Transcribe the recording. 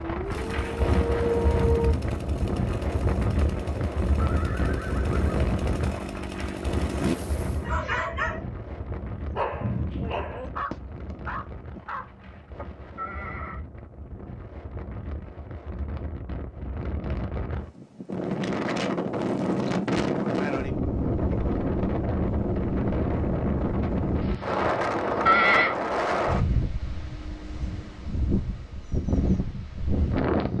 (no speech)